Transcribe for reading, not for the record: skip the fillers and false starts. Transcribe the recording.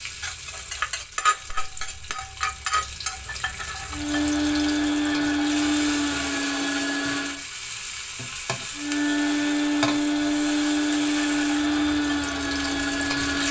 (no speech)